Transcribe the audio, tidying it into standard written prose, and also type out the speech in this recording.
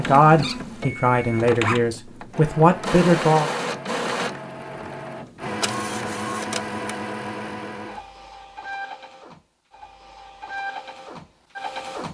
God, he cried in later years, with what bitter gall?